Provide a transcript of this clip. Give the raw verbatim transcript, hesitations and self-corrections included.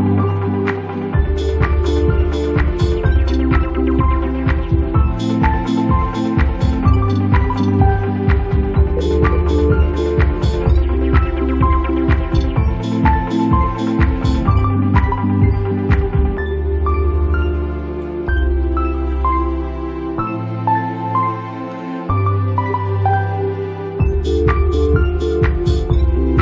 (no speech)